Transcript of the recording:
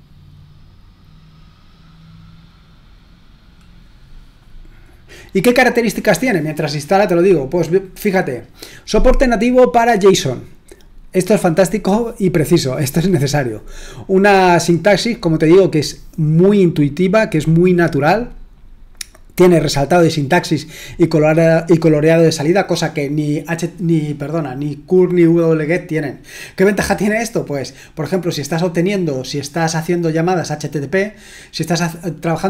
¿Y qué características tiene? Mientras instala te lo digo. Pues fíjate, soporte nativo para JSON. Esto es fantástico y preciso, esto es necesario. Una sintaxis, como te digo, que es muy intuitiva, que es muy natural. Tiene resaltado de sintaxis y coloreado de salida, cosa que ni Curl ni wget tienen. ¿Qué ventaja tiene esto? Pues, por ejemplo, si estás haciendo llamadas HTTP, si estás trabajando